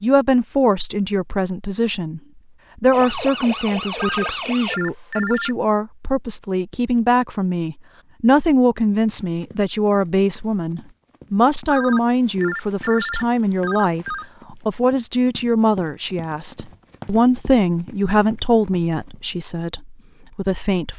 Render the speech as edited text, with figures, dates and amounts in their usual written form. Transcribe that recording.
You have been forced into your present position. There are circumstances which excuse you and which you are purposefully keeping back from me. Nothing will convince me that you are a base woman. Must I remind you for the first time in your life of what is due to your mother?" she asked. "One thing you haven't told me yet," she said, with a faint